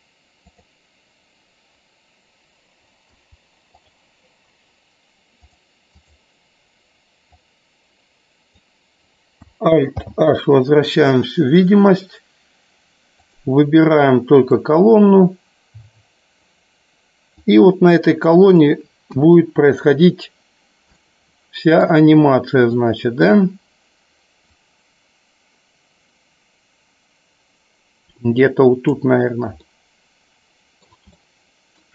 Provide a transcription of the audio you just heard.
Alt-H, возвращаем всю видимость. Выбираем только колонну. И вот на этой колонне будет происходить вся анимация, значит, да? Где-то вот тут, наверное.